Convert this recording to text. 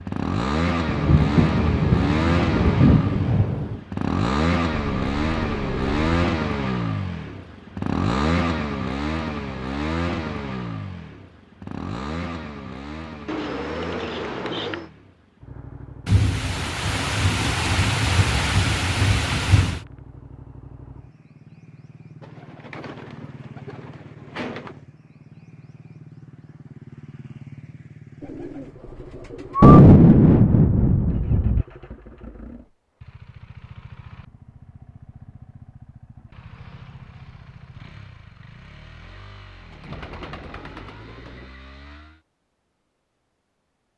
(no speech)